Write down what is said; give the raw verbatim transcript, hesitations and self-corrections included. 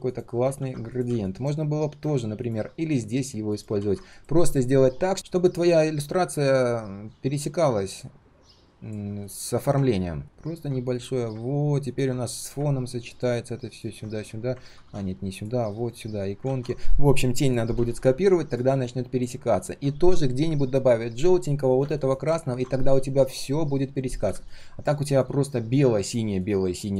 какой-то классный градиент. Можно было бы тоже, например, или здесь его использовать. Просто сделать так, чтобы твоя иллюстрация пересекалась с оформлением. Просто небольшое. Вот, теперь у нас с фоном сочетается это все сюда-сюда. А нет, не сюда, а вот сюда иконки. В общем, тень надо будет скопировать, тогда начнет пересекаться. И тоже где-нибудь добавить желтенького, вот этого красного, и тогда у тебя все будет пересекаться. А так у тебя просто белое-синее, белое-синее.